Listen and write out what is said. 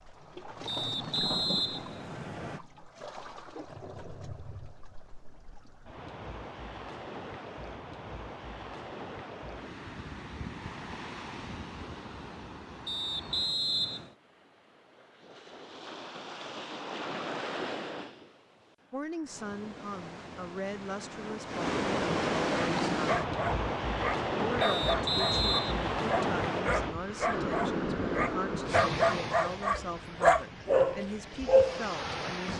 Morning sun hung, a red lustreless ball in the Lord of twitching from the quick tidings, modest intentions, but unconsciously he had held himself above it, and his people felt, and